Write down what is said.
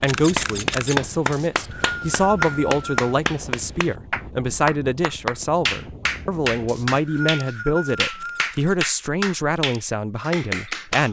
and ghostly as in a silver mist. He saw above the altar the likeness of a spear, and beside it a dish or salver. Marveling what mighty men had builded it, he heard a strange rattling sound behind him, and,